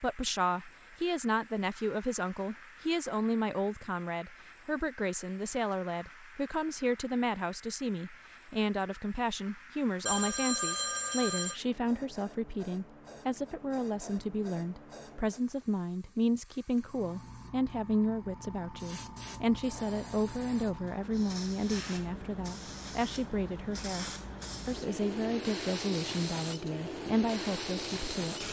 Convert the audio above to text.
But pshaw, he is not the nephew of his uncle, he is only my old comrade, Herbert Grayson, the sailor lad, who comes here to the madhouse to see me, and, out of compassion, humours all my fancies." Later she found herself repeating, as if it were a lesson to be learned, "Presence of mind means keeping cool, and having your wits about you," and she said it over and over every morning and evening after that, as she braided her hair. "Yours is a very good resolution, Dolly dear, and I hope you'll keep to it."